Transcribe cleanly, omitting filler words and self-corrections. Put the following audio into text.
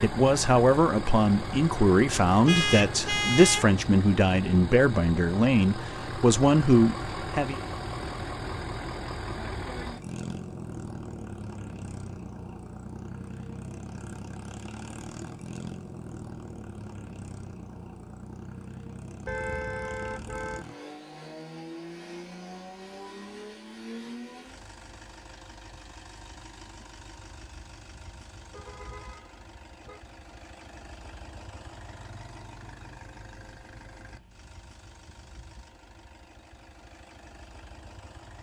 It was, however, upon inquiry found that this Frenchman who died in Bearbinder Lane was one who, having...